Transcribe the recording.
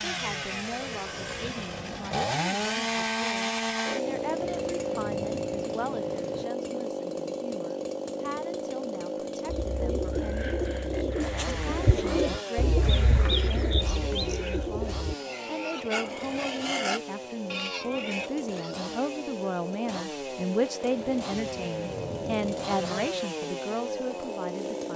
who had the no loss of ignorance on every one could say, and their evident refinement, as well as their gentleness and good humor, had until now protected them from envious fortune. It had been a great day for the families of Peter and the farmer, and they drove homeward in the late afternoon, full of enthusiasm over the royal manner in which they'd been entertained, and admiration for the girls who had provided the